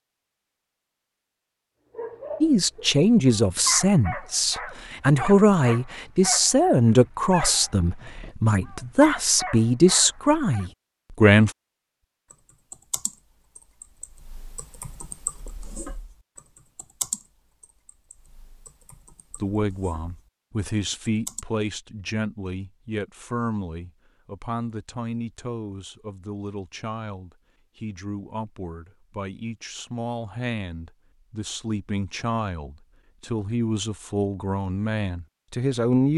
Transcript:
These changes of sense, and her eye discerned across them, might thus be described. The wigwam, with his feet placed gently yet firmly upon the tiny toes of the little child, he drew upward by each small hand the sleeping child, till he was a full-grown man. To his own